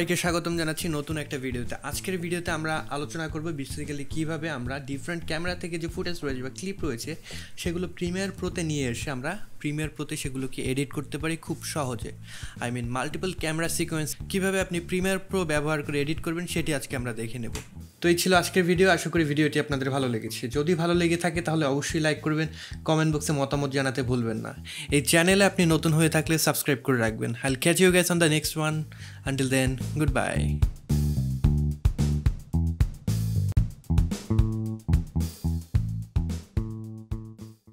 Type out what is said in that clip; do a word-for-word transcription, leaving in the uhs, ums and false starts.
সবাইকে স্বাগতম জানাচ্ছি নতুন একটা ভিডিওতে। আজকের ভিডিওতে আমরা আলোচনা করব বেসিক্যালি কিভাবে আমরা ডিফারেন্ট ক্যামেরা থেকে যে ফুটেজ রয়েছে বা ক্লিপ রয়েছে সেগুলো প্রিমিয়ার প্রোতে নিয়ে এসে আমরা প্রিমিয়ার প্রোতে সেগুলোকে এডিট করতে পারি খুব সহজে। I mean multiple camera sequence কিভাবে আপনি প্রিমিয়ার প্রো ব্যবহার করে এডিট করবেন সেটি আজকে আমরা দেখে নেব। তো এই ছিল আজকের ভিডিও। আশা করি ভিডিওটি আপনাদের ভালো লেগেছে। যদি ভালো লেগে থাকে তাহলে অবশ্যই লাইক করবেন, কমেন্ট বক্সে মতামত জানাতে ভুলবেন না। এই চ্যানেলে আপনি নতুন হয়ে থাকলে সাবস্ক্রাইব করে রাখবেন। আইল catch you guys on the next one. Until then, goodbye.